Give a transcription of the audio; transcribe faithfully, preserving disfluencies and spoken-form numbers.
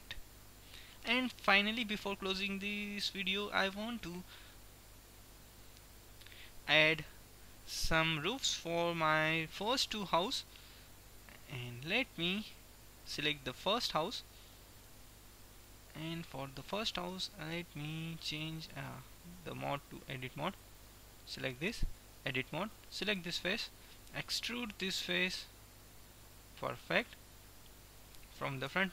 And finally, before closing this video, I want to add some roofs for my first two houses. And let me select the first house, and for the first house let me change uh, the mode to edit mode. Select this edit mode, select this face, extrude this face, perfect. From the front